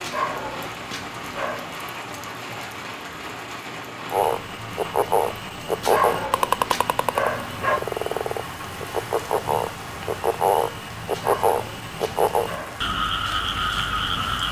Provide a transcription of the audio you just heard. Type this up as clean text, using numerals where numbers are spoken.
(no speech)